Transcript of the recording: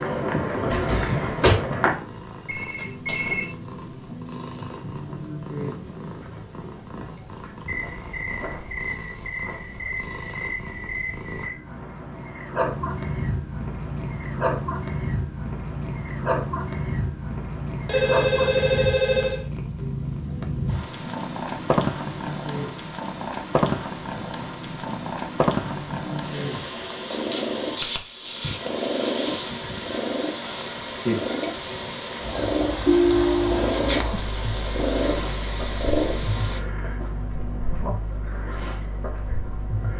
(no speech)